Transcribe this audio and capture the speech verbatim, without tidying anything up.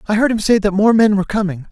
I heard him say that more men were coming.